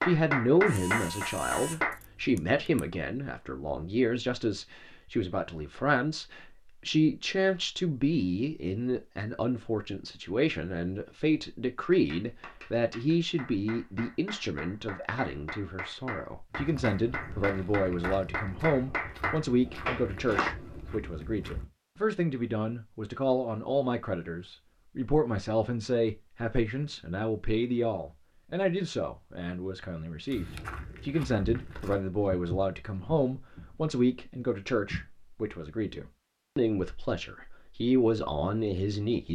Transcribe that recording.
She had known him as a child. She met him again after long years, just as she was about to leave France. She chanced to be in an unfortunate situation, and fate decreed that he should be the instrument of adding to her sorrow. She consented, providing the boy was allowed to come home once a week and go to church, which was agreed to. The first thing to be done was to call on all my creditors, report myself, and say, "Have patience, and I will pay thee all." And I did so, and was kindly received. She consented, provided the boy was allowed to come home once a week and go to church, which was agreed to. With pleasure, he was on his knees